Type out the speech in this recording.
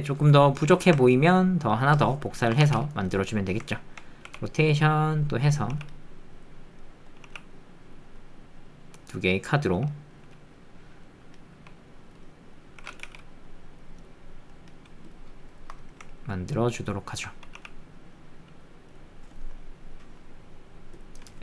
조금 더 부족해 보이면 더 하나 더 복사를 해서 만들어주면 되겠죠. 로테이션 또 해서 2개의 카드로 만들어 주도록 하죠.